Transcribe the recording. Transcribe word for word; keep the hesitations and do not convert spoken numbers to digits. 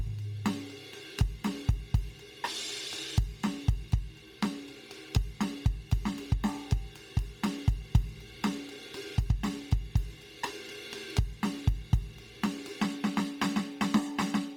(no speech)